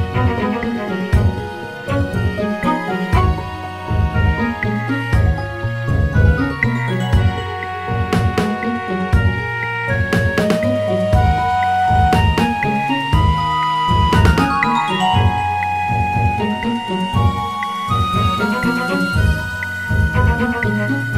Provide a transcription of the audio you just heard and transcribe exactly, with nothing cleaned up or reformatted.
(no speech)